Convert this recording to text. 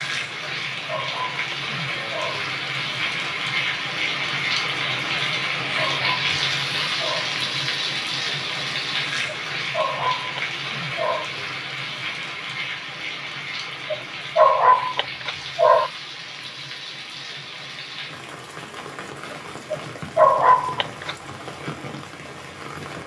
(no speech)